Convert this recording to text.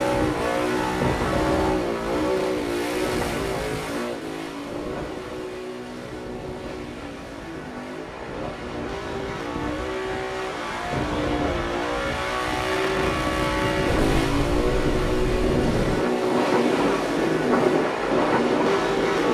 (no speech)